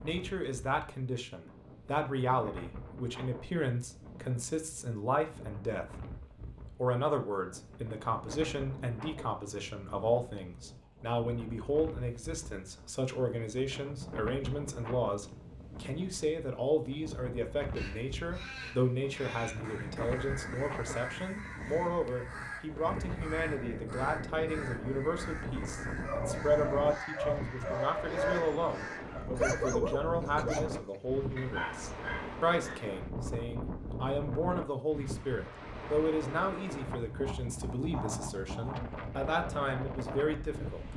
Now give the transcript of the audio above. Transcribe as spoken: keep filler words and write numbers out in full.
Nature is that condition, that reality, which in appearance consists in life and death, or in other words, in the composition and decomposition of all things. Now when you behold in existence such organizations, arrangements, and laws, can you say that all these are the effect of nature, though nature has neither intelligence nor perception? Moreover, he brought to humanity the glad tidings of universal peace, and spread abroad teachings which were not for Israel alone, but were for the general happiness of the whole human race. Christ came, saying, I am born of the Holy Spirit. Though it is now easy for the Christians to believe this assertion, at that time it was very difficult.